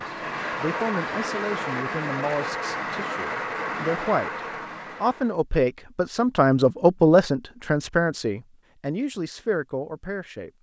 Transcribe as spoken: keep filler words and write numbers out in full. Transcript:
They form an insulation within the mollusk's tissue. They're white, often opaque, but sometimes of opalescent transparency, and usually spherical or pear-shaped.